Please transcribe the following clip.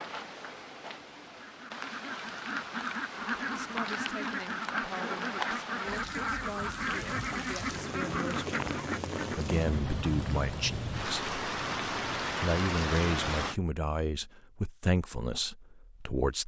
This mod is taken in from Harlem Heat, and the entrance lies here with the atmosphere moisture. Again bedewed my cheeks, and I even raised my humid eyes with thankfulness towards